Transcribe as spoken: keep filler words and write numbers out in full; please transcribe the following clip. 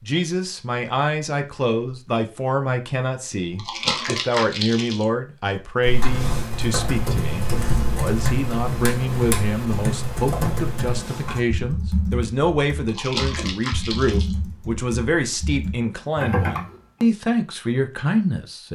Jesus, my eyes I close, thy form I cannot see. If thou art near me, Lord, I pray thee to speak to me. Was he not bringing with him the most potent of justifications? There was no way for the children to reach the roof, which was a very steep, inclined one. Thanks for your kindness.